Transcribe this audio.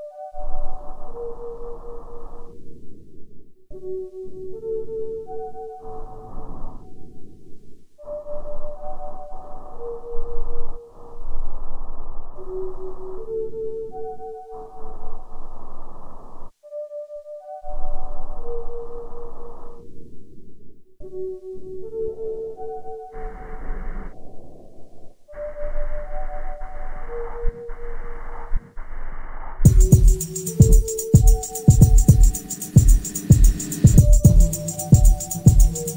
(no speech)